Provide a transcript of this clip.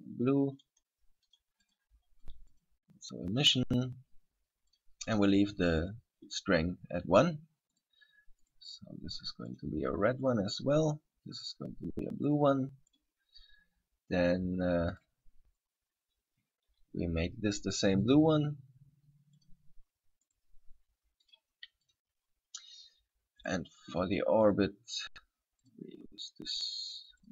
blue. So emission, and we'll leave the string at 1. So this is going to be a red one as well. This is going to be a blue one. Then we make this the same blue one. And for the orbit, we use this